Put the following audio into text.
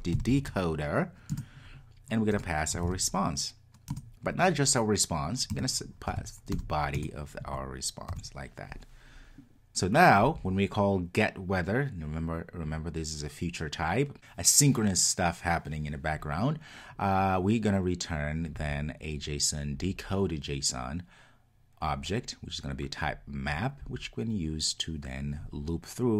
the decoder, and we're going to pass our response. But not just our response, we're going to pass the body of our response like that. So now, when we call get weather, remember this is a future type, asynchronous stuff happening in the background, we're going to return then a JSON, decoded JSON object, which is going to be a type map, which we can use to then loop through